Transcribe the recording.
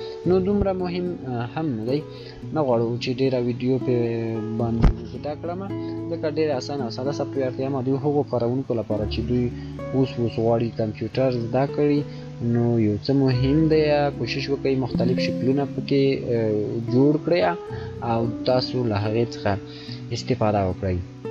نو دومره مهم هم نه دی، نه غواړو چې ډېره ویډیو پې باندې اوږده کړم، ځکه ډېر اسانه او ساده سافټویر دی. د هغو کاروونکو لپاره چې دوی اوس غواړي کمپیوټر زده کړي، نو یو څه مهم دی کوشش وکړئ مختلف شکلونه پکې جوړ کړئ او تاسو له هغې څخه استفاده وکړئ.